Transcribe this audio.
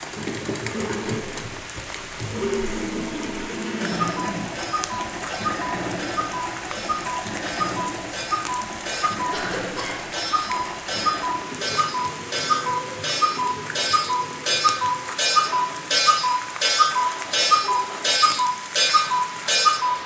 (no speech)